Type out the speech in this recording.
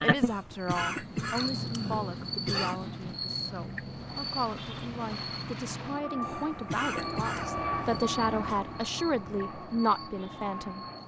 It is, after all, only symbolic of the duality of the soul. Or call it what you like. The disquieting point about it was that the shadow had assuredly not been a phantom.